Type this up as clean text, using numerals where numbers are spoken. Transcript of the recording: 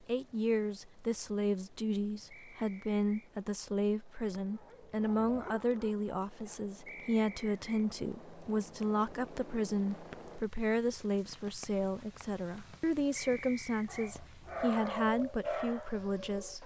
8 years the slave's duties had been at the slave prison, and among other daily offices he had to attend to was to lock up the prison, prepare the slaves for sale, etc. Under these circumstances he had had but few privileges.